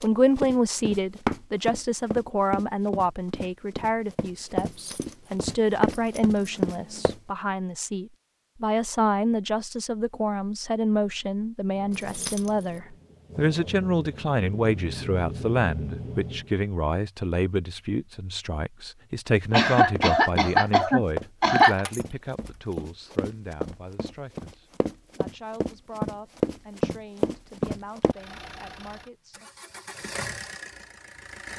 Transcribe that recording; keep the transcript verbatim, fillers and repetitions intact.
When Gwynplaine was seated, the justice of the quorum and the wapentake retired a few steps, and stood upright and motionless behind the seat. By a sign, the justice of the quorum set in motion the man dressed in leather. There is a general decline in wages throughout the land, which, giving rise to labour disputes and strikes, is taken advantage of by the unemployed, who gladly pick up the tools thrown down by the strikers. A child was brought up and trained to be a mountebank at markets.